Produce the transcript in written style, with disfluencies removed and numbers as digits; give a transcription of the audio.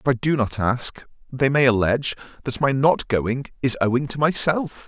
If I do not ask, they may allege that my not going is owing to myself.